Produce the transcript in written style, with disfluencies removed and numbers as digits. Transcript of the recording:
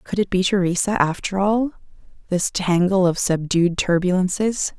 Could it be Teresa after all? This tangle of subdued turbulences?